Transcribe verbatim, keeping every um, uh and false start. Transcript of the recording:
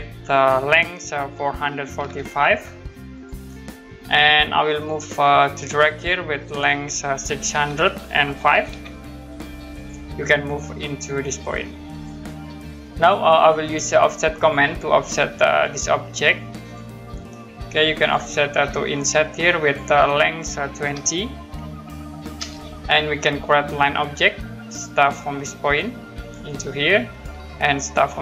the length uh, four hundred forty-five, and I will move uh, to drag here with length uh, six hundred five. You can move into this point. Now uh, I will use the offset command to offset uh, this object. Okay, you can offset uh, to insert here with uh, length uh, twenty, and we can create line object, start from this point into here and start from